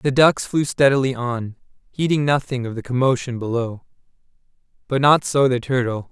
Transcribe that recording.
The ducks flew steadily on, heeding nothing of the commotion below. But not so the turtle.